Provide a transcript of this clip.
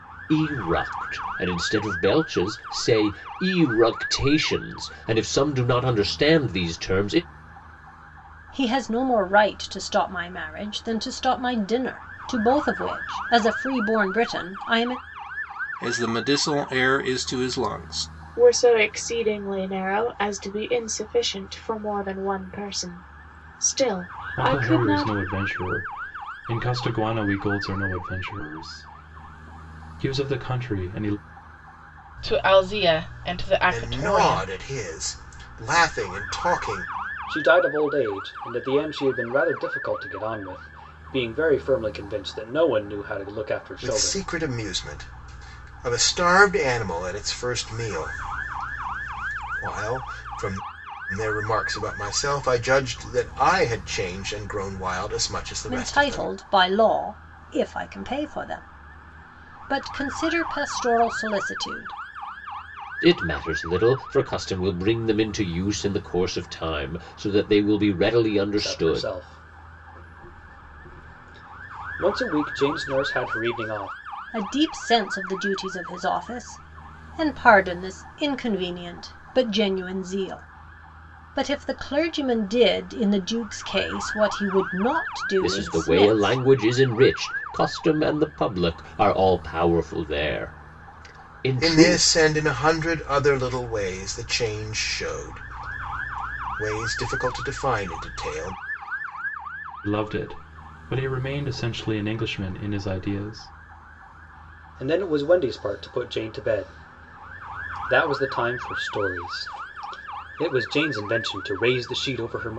eruct, and instead of belches, say eructations, and if some do not understand these terms, He has no more right to stop my marriage than to stop my dinner, to both of which, as a free-born Briton, I am as the medicinal air is to his lungs, were so exceedingly narrow as to be insufficient for more than one person. Still, I could not... is no adventurer. In Costaguana we Golds are no adventurers. He was of the country, and he... To Alzia and to the Acatoria. And gnawed at his, laughing and talking. She died of old age, and at the end she had been rather difficult to get on with, being very firmly convinced that no one knew how to look after children. With secret amusement of a starved animal at its first meal. While, from their remarks about myself, I judged that I had changed and grown wild as much as the rest of them. Entitled by law, if I can pay for them. But consider pastoral solicitude. It matters little, for custom will bring them into use in the course of time, so that they will be readily understood. Once a week, Jane's nurse had her evening off. A deep sense of the duties of his office, and pardon this inconvenient but genuine zeal. But if the clergyman did, in the Duke's case, what he would not do This is the way a language is enriched. Custom and the public are all powerful there. In this and in 100 other little ways the change showed. Ways difficult to define in detail. He loved it, but he remained essentially an Englishman in his ideas. And then it was Wendy's part to put Jane to bed. That was the time for stories. It was Jane's invention to raise the sheet over her